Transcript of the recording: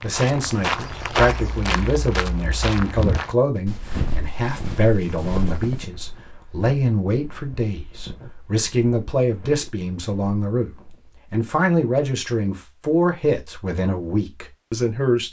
The sand snipers, practically invisible in their sand-colored clothing and half buried along the beaches, lay in wait for days, risking the play of disc beams along the route, and finally registering 4 hits within a week.